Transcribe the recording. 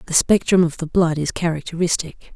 The spectrum of the blood is characteristic.